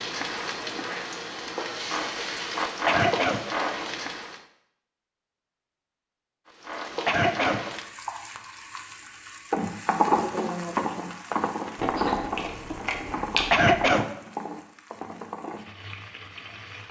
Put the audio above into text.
(no speech)